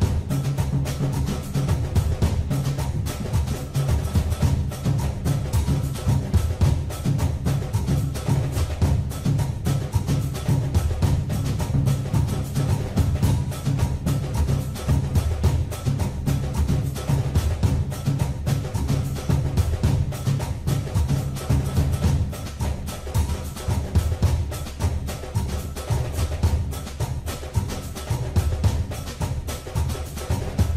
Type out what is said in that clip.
(no speech)